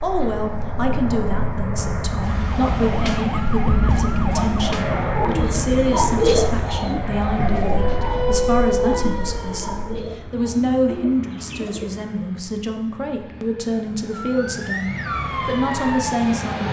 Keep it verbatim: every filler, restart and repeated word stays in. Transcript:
"Oh, well, I can do that, then," said Tom, not with any epigrammatic intention, but with serious satisfaction at the idea that, as far as Latin was concerned, there was no hindrance to his resembling Sir John Crake, who had turned into the fields again, but not on the same side of